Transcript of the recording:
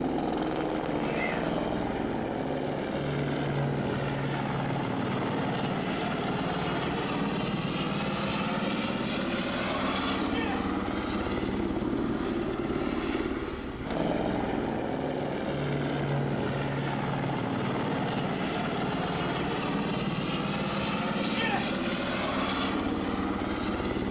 (no speech)